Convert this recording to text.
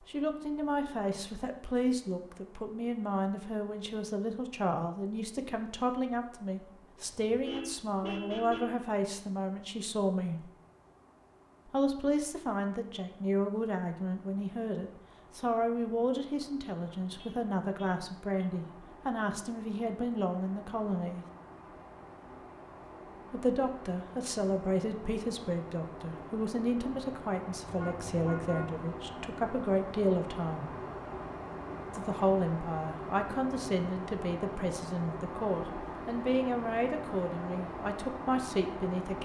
She looked into my face with that pleased look that put me in mind of her when she was a little child and used to come toddling up to me, staring and smiling all over her face the moment she saw me. I was pleased to find that Jack knew a good argument when he heard it, so I rewarded his intelligence with another glass of brandy and asked him if he had been long in the colony. But the doctor, a celebrated Petersburg doctor, who was an intimate acquaintance of Alexey Alexandrovich, took up a great deal of time. To the whole empire, I condescended to be the president of the court, and being arrayed accordingly, I took my seat beneath a